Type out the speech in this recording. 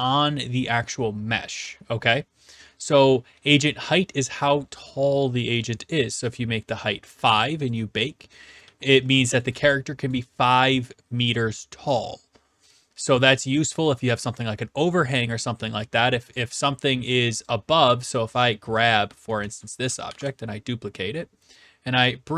on the actual mesh, okay? So agent height is how tall the agent is. So if you make the height 5 and you bake, it means that the character can be 5 meters tall. So that's useful if you have something like an overhang or something like that. If something is above, so if I grab, for instance, this object and I duplicate it and I bring